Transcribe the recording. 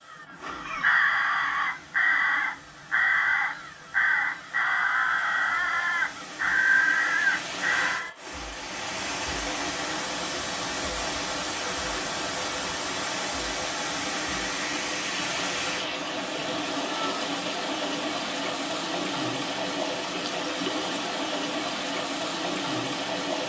Mhm. Mhm.